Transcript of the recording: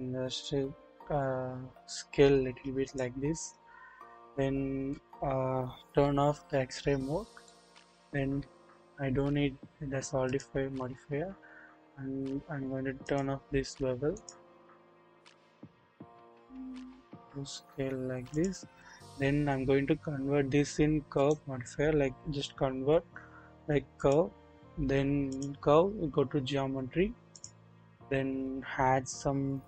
scale little bit like this, then turn off the X-ray mode. Then I don't need the solidify modifier, and I'm going to turn off this bevel to scale like this. Then I'm going to convert this in curve modifier, like just convert like curve, then curve, go to geometry, then add some